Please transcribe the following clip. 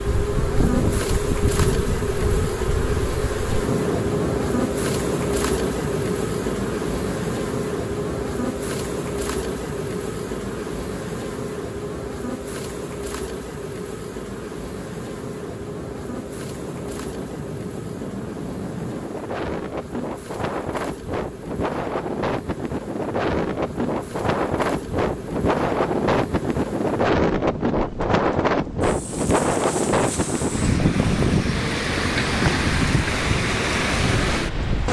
(no speech)